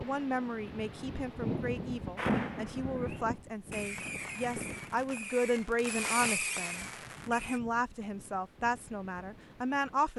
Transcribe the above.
one memory may keep him from great evil, and he will reflect and say, "Yes, I was good and brave and honest then." Let him laugh to himself, that's no matter. A man often